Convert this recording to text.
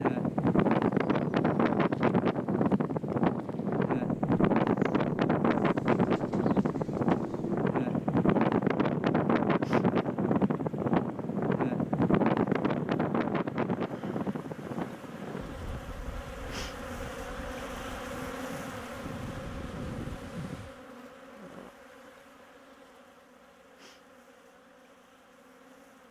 (no speech)